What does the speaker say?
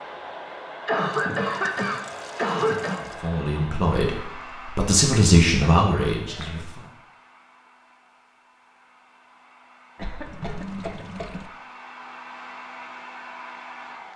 Formerly employed, but the civilization of our age is